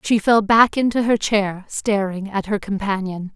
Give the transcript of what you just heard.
She fell back into her chair, staring at her companion.